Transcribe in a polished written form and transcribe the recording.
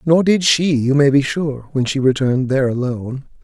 Nor did she, you may be sure, when she returned there alone.